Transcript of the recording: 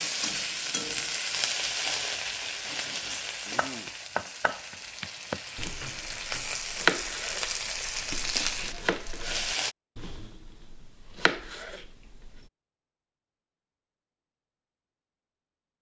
(no speech)